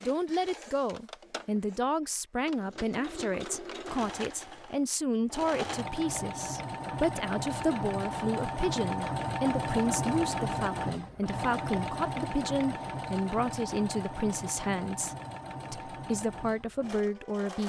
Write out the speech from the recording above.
Don't let it go." And the dogs sprang up and after it, caught it, and soon tore it to pieces. But out of the boar flew a pigeon, and the prince loosed the falcon, and the falcon caught the pigeon and brought it into the prince's hands. Is the part of a bird or a bee.